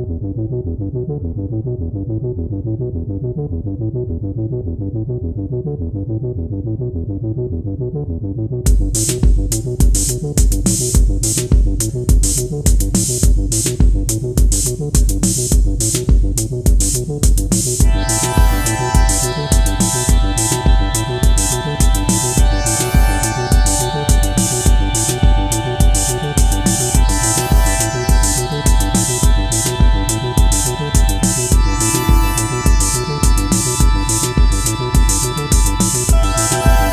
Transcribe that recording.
(no speech)